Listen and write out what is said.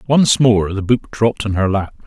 Once more the book dropped in her lap.